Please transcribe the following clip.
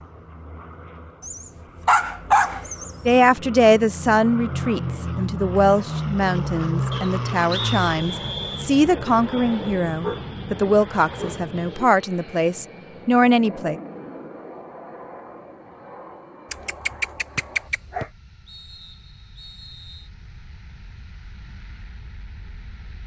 Day after day the sun retreats into the Welsh mountains, and the tower chimes, "See the conquering hero." But the Wilcoxes have no part in the place, nor in any place.